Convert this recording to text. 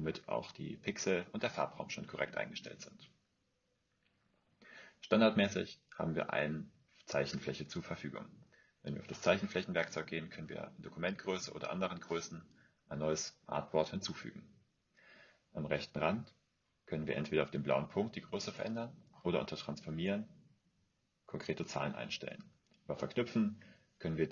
damit auch die Pixel und der Farbraum schon korrekt eingestellt sind. Standardmäßig haben wir eine Zeichenfläche zur Verfügung. Wenn wir auf das Zeichenflächenwerkzeug gehen, können wir in Dokumentgröße oder anderen Größen ein neues Artboard hinzufügen. Am rechten Rand können wir entweder auf dem blauen Punkt die Größe verändern oder unter Transformieren konkrete Zahlen einstellen. Über Verknüpfen können wir